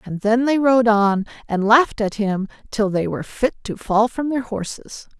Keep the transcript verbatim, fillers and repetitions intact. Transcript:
And then they rode on and laughed at him till they were fit to fall from their horses.